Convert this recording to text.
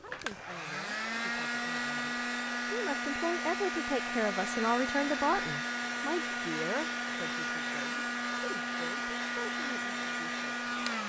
Husband's unaware because it won't let it. You must employ Ethel to take care of us, and I'll return to Barton. My dear, said Mrs. Bones, it is very disgusting that you should be so cruel.